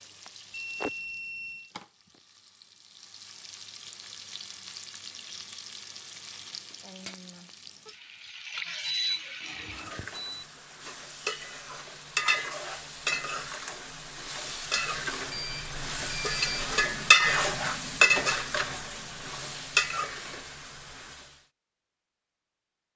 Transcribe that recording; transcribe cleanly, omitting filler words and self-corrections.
Time.